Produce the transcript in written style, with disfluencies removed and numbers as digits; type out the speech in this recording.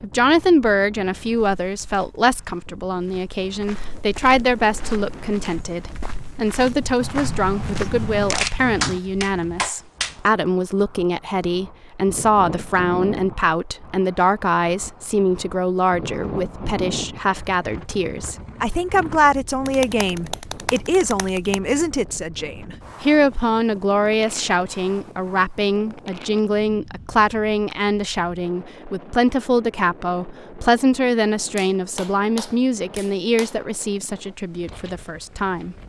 If Jonathan Burge and a few others felt less comfortable on the occasion, they tried their best to look contented, and so the toast was drunk with a goodwill apparently unanimous. Adam was looking at Hetty and saw the frown and pout and the dark eyes seeming to grow larger with pettish, half-gathered tears. "I think I'm glad it's only a game. It is only a game, isn't it?" said Jane. Hereupon a glorious shouting, a rapping, a jingling, a clattering, and a shouting, with plentiful da capo, pleasanter than a strain of sublimest music in the ears that receive such a tribute for the first time.